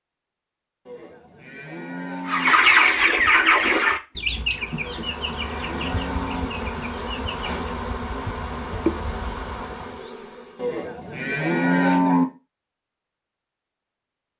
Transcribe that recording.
(no speech)